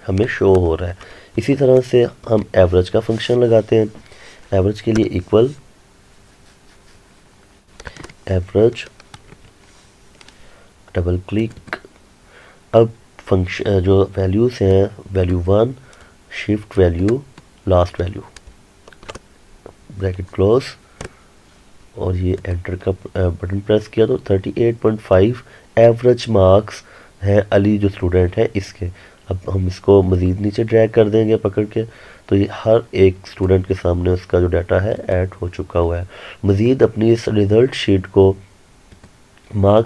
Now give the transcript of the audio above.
हमें शो हो रहा है। इसी तरह से हम एवरेज का फंक्शन लगाते हैं। एवरेज के लिए इक्वल एवरेज डबल क्लिक। अब फंक्शन जो वैल्यूज हैं, value 1 shift value last value bracket close, और ये एंटर का बटन प्रेस किया तो 38.5 एवरेज मार्क्स हैं अली जो स्टूडेंट है इसके। अब हम इसको मज़ीद नीचे ड्रैग कर देंगे पकड़ के, तो ये हर एक स्टूडेंट के सामने उसका जो डाटा है ऐड हो चुका हुआ है। मज़ीद अपनी इस रिज़ल्ट शीट को मार्क्स